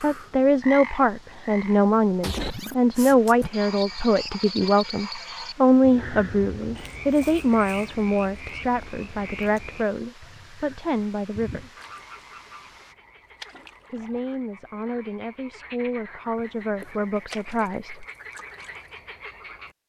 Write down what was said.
But there is no park, and no monument, and no white-haired old poet to give you welcome. Only a brewery. It is 8 miles from Warwick to Stratford by the direct road, but 10 by the river. His name is honored in every school or college of earth where books are prized.